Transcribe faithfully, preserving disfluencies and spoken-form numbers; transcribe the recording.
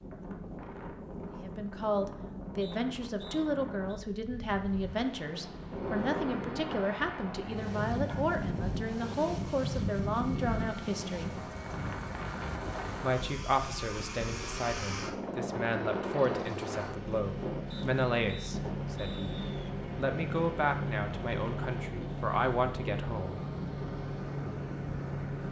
They have been called The Adventures of Two Little Girls Who Didn't Have Any Adventures, for nothing in particular happened to either Violet or Emma during the whole course of their long drawn-out history. My chief officer was standing beside him. This man leapt forward to intercept the blow. "Menelaus," said he, "let me go back now to my own country, for I want to get home."